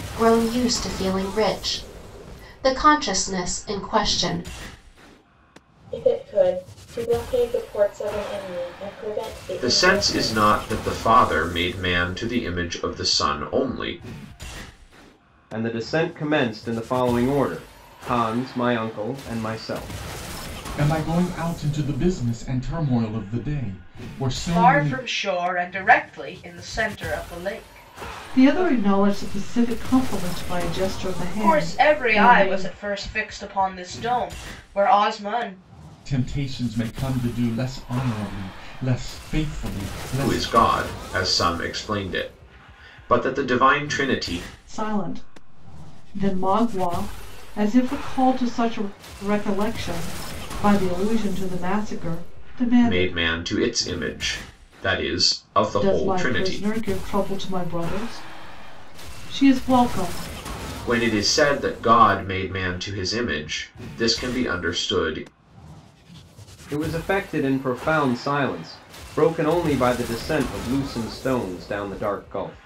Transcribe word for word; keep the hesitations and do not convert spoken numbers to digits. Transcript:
grown used to feeling rich. The consciousness in question. If it could, to blockade the ports of an enemy and prevent the... The sense is not that the Father made man to the image of the Son only. And the descent commenced in the following order: Hans, my uncle, and myself. Am I going out into the business and turmoil of the day, where so Far many... from shore and directly in the center of the lake. The other acknowledged the pacific compliment by a gesture of the hand. Of course, every eye was at first fixed upon this dome, where Ozma and... Temptations may come to do less honorably, less faithfully, less... Who is God, as some explained it. But that the Divine Trinity... Silent. Then Magua, as if recalled to such a recollection by the allusion to the massacre, demanded... Made man to its image, that is, of the whole Trinity. Does my prisoner give trouble to my brothers? She is welcome. When it is said that God made man to his image, this can be understood. It was effected in profound silence, broken only by the descent of loosened stones down the dark gulf.